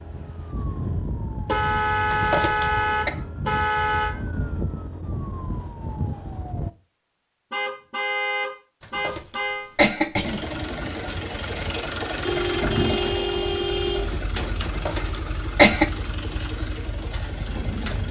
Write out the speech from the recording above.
(no speech)